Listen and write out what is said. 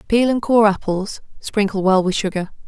Peel and core apples, sprinkle well with sugar.